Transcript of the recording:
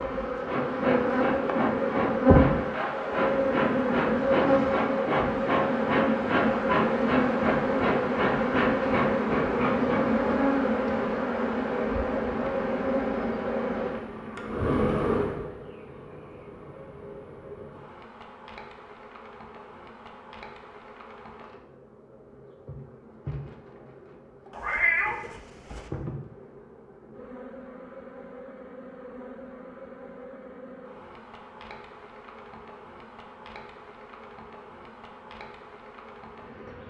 (no speech)